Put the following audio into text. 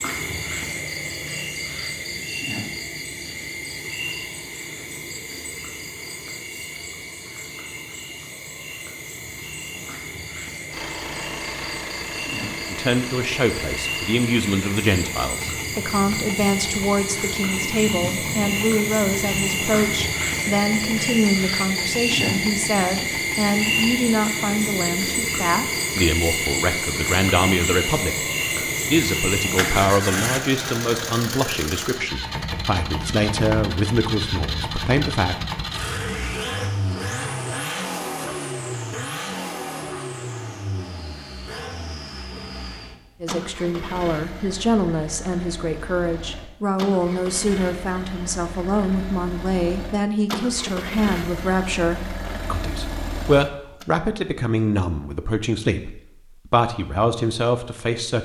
Turned to a showplace for the amusement of the Gentiles. The Comte advanced towards the king's table, and Louis rose at his approach. Then, continuing the conversation, he said, "And you do not find the lamb too fat?" The immortal wreck of the Grand Army of the Republic is a political power of the largest and most unblushing description. 5 minutes later, rhythmical snorts proclaimed the fact. His extreme pallor, his gentleness, and his great courage. Raoul no sooner found himself alone with Montalais than he kissed her hand with rapture. Comtes were rapidly becoming numb with approaching sleep, but he roused himself to face Sir